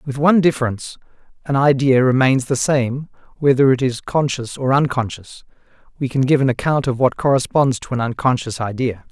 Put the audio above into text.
with one difference: an idea remains the same whether it is conscious or unconscious. We can give an account of what corresponds to an unconscious idea.